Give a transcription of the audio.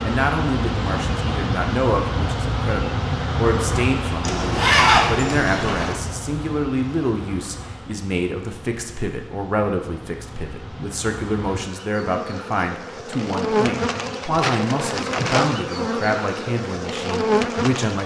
And not only did the Martians either not know of, which is incredible, or abstain from it, but in their apparatus, singularly little use is made of the fixed pivot, or relatively fixed pivot, with circular motions thereabout confined to one plane. Quasi-muscles abounded in the crab-like handling machine, which, unlike